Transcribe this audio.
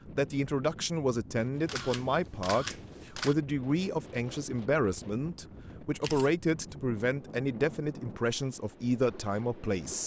that the introduction was attended upon my part with a degree of anxious embarrassment, which operated to prevent any definite impressions of either time or place.